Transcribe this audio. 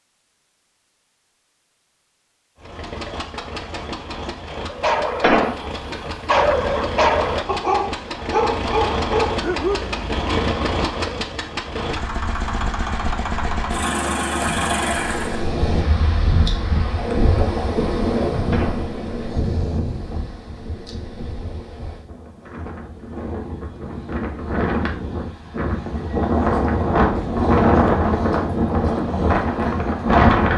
(no speech)